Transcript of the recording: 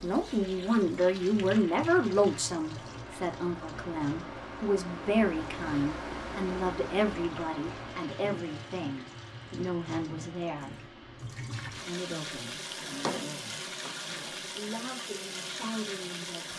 "No wonder you were never lonesome," said Uncle Clem, who was very kind and loved everybody and everything. No hand was there. And it opened. Laughing and shouting and